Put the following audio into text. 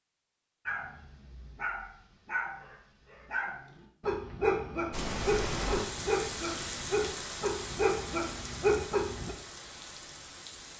(no speech)